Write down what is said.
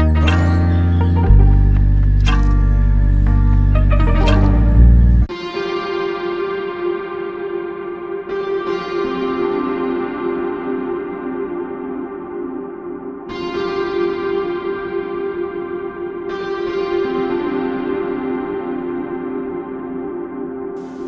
(no speech)